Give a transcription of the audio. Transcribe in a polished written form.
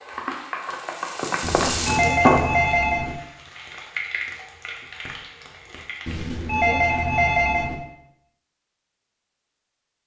(no speech)